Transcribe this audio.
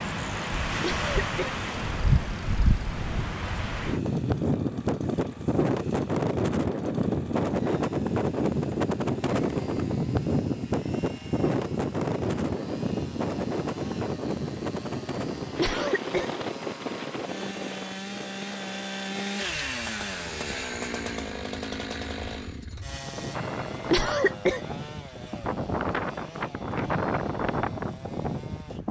(no speech)